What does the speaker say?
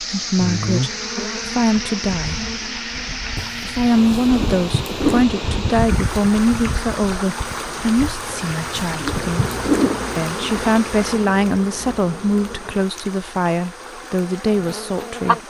And Margaret, if I am to die, if I am one of those appointed to die before many weeks are over, I must see my child again. There she found Bessie lying on the settle, moved close to the fire, though the day was sultry.